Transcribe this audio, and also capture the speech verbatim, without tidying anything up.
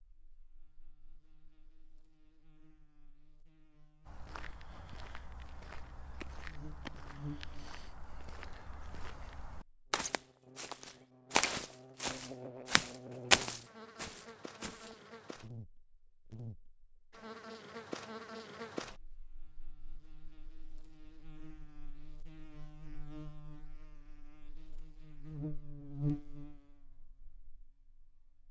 (no speech)